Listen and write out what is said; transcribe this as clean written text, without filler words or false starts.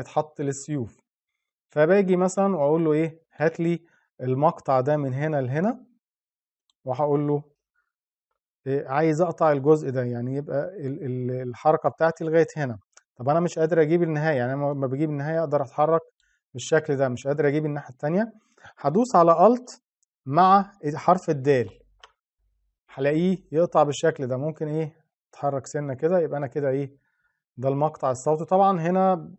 بتحط للسيوف. فباجي مثلا واقول له ايه، هات لي المقطع ده من هنا لهنا، وهقول له إيه، عايز اقطع الجزء ده، يعني يبقى الحركه بتاعتي لغايه هنا. طب انا مش قادر اجيب النهايه، يعني انا لما بجيب النهايه اقدر اتحرك بالشكل ده، مش قادر اجيب الناحيه الثانيه. هدوس على الت مع حرف الدال، هلاقيه يقطع بالشكل ده. ممكن ايه اتحرك سنه كده، يبقى انا كده ايه، ده المقطع الصوتي. طبعا هنا